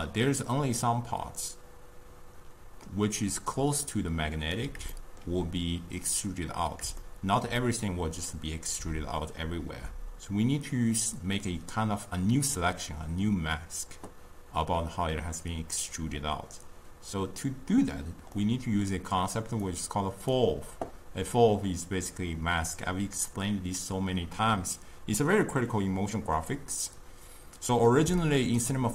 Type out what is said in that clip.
there's only some parts which is close to the magnetic will be extruded out. Not everything will just be extruded out everywhere. So we need to make a kind of a new selection, a new mask about how it has been extruded out. So to do that, we need to use a concept which is called a fold. A fold is basically a mask. I've explained this so many times. It's a very critical in motion graphics. So originally in Cinema